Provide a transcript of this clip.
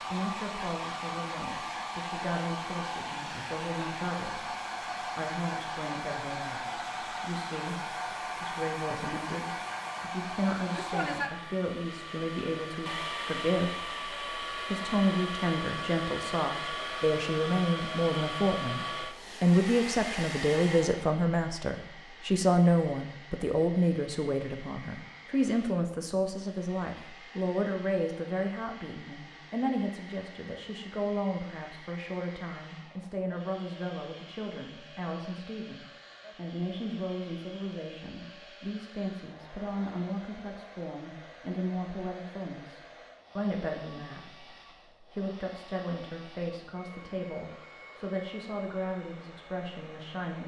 Non c'è power for the Lord. If you got any forces, you're in trouble. I won't explain everything else. You see, it's very well connected. If you cannot understand, I feel at least you may be able to forgive. His tone grew tender, gentle, soft. There she remained more than a fortnight, and with the exception of a daily visit from her master, she saw no one but the old negress who waited upon her. Trees influenced the sources of his life, lowered or raised the very heartbeat in him, and many had suggested that she should go alone perhaps for a shorter time and stay in her brother's villa with the children, Alice and Stephen. As nations rose in civilization, these fancies put on a more complex form and a more poetic fullness. Find it better than that. He looked up steadily into her face across the table, so that she saw the gravity of his expression in the shining